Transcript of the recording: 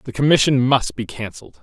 The commission must be cancelled.